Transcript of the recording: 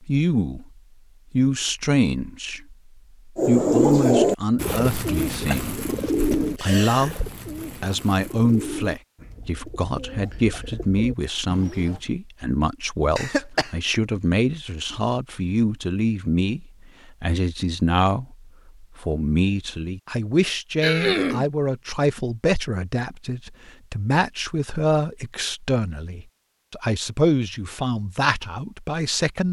You strange, you almost unearthly thing, I love as my own flesh. If God had gifted me with some beauty and much wealth, I should have made it as hard for you to leave me as it is now for me to leave. I wish, Jane, I were a trifle better adapted to match with her externally. I suppose you found that out by second